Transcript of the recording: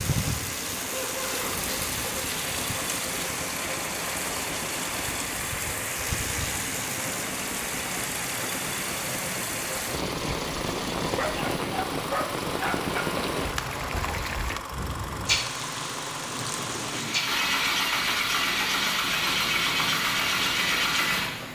(no speech)